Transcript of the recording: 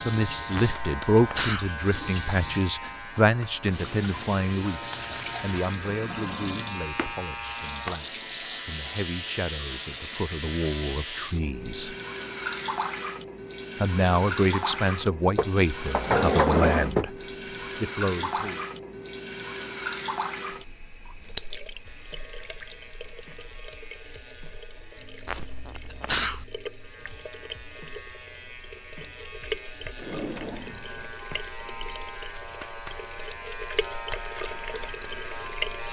The mist lifted, broke into drifting patches, vanished into thin flying wreaths, and the unveiled lagoon lay polished and black in the heavy shadows at the foot of the wall of trees. And now a great expanse of white vapor covered the land. It flowed cold.